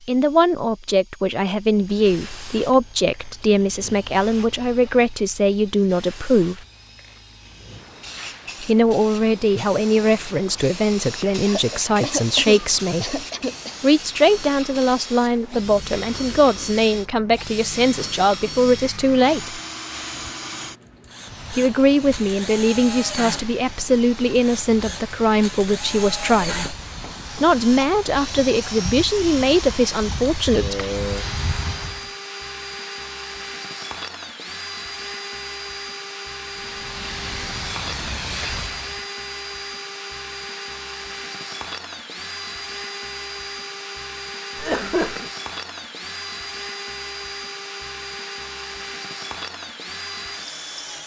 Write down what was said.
In the one object which I have in view, the object, dear Mrs. McAllen, which I regret to say you do not approve. You know already how any reference to events at Gleninch excites and shakes me. Read straight down to the last line at the bottom, and in God's name come back to your senses, child, before it is too late. You agree with me in believing Eustace to be absolutely innocent of the crime for which he was tried. Not mad after the exhibition he made of his unfortunate...